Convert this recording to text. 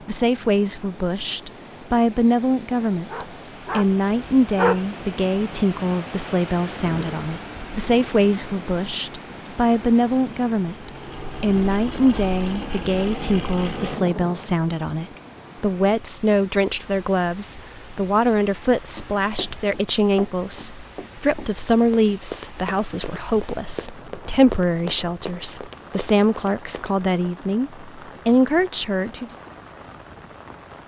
The safe ways were bushed by a benevolent government, and night and day the gay tinkle of the sleigh bells sounded on it. The safe ways were bushed by a benevolent government, and night and day the gay tinkle of the sleigh bells sounded on it. The wet snow drenched their gloves. The water underfoot splashed their itching ankles. Stripped of summer leaves, the houses were hopeless, temporary shelters. The Sam Clarks called that evening and encouraged her to